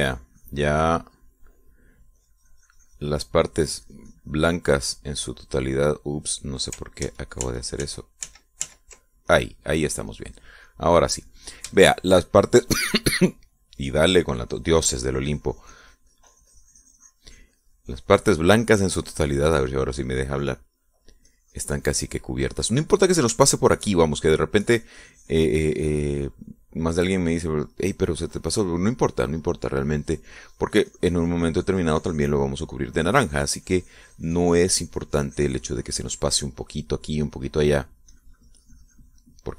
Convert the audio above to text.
Ya las partes blancas en su totalidad. Ups, no sé por qué acabo de hacer eso. Ahí estamos bien. Ahora sí. Vea, las partes... y dale con los dioses del Olimpo. Las partes blancas en su totalidad, a ver si ahora sí me deja hablar, están casi que cubiertas. No importa que se nos pase por aquí, vamos, que de repente más de alguien me dice, hey, pero se te pasó. No importa realmente, porque en un momento determinado también lo vamos a cubrir de naranja, así que no es importante el hecho de que se nos pase un poquito aquí, un poquito allá.